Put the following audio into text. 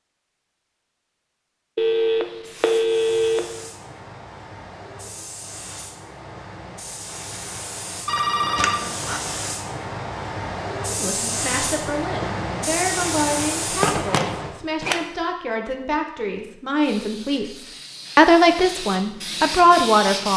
Smashed up Berlin. They're bombarding capitals, smashing up dockyards and factories, mines and fleets. Rather like this one, a broad waterfall.